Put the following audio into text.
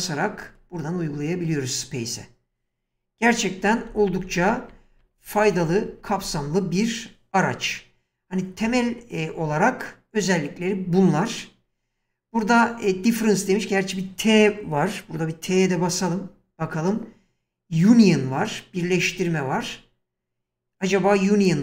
basarak buradan uygulayabiliyoruz Space'e. Gerçekten oldukça faydalı, kapsamlı bir araç. Hani temel olarak özellikleri bunlar. Burada difference demiş. Gerçi bir T var. Burada bir T'ye de basalım. Bakalım. Union var. Birleştirme var. Acaba union